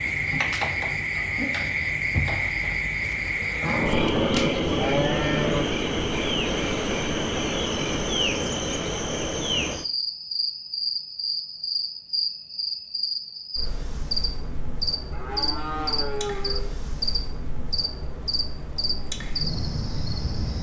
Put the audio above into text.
(no speech)